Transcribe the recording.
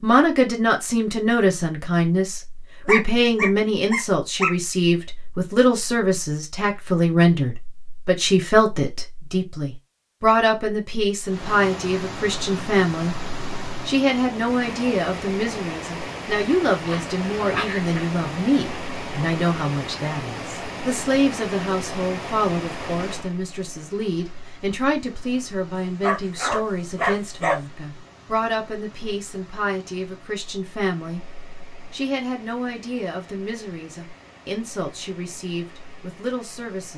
Monica did not seem to notice unkindness, repaying the many insults she received with little services tactfully rendered, but she felt it deeply. Brought up in the peace and piety of a Christian family, she had had no idea of the miseries of, now you love wisdom more even than you love me, and I know how much that is. The slaves of the household followed, of course, their mistress's lead, and tried to please her by inventing stories against Monica. Brought up in the peace and piety of a Christian family, she had had no idea of the miseries of insults she received with little services